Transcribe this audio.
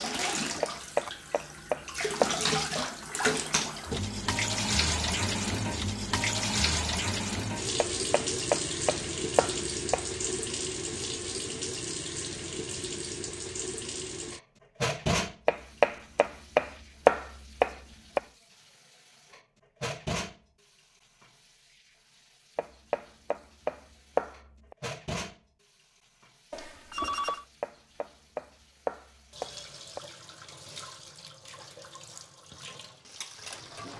(no speech)